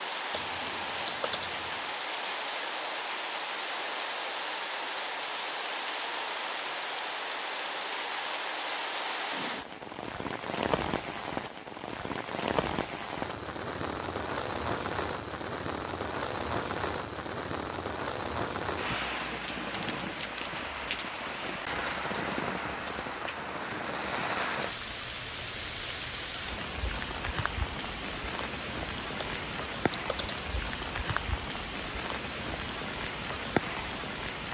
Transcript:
(no speech)